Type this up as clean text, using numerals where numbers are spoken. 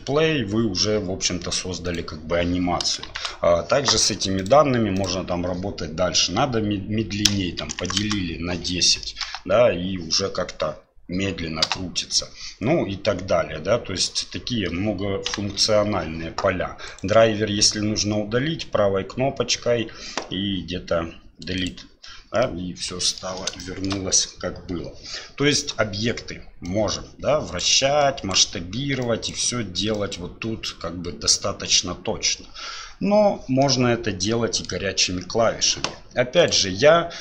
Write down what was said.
Play, вы уже, в общем-то, создали как бы анимацию. Также с этими данными можно там работать дальше. Надо медленнее, там поделили на 10, да, и уже как-то медленно крутится, ну и так далее, да, то есть такие многофункциональные поля. Драйвер, если нужно удалить, правой кнопочкой и где-то delete, да, и все вернулось как было. То есть объекты можем, да, вращать, масштабировать и все делать вот тут как бы достаточно точно. Но можно это делать и горячими клавишами. Опять же, я